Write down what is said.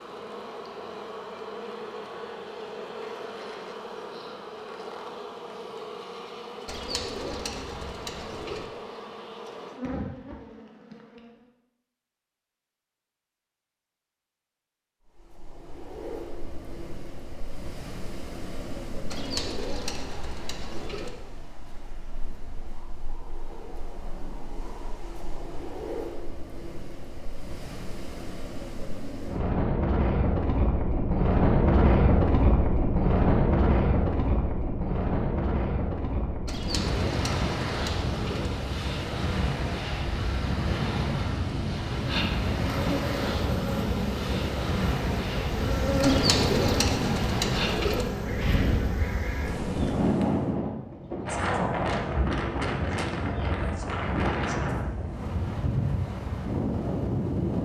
(no speech)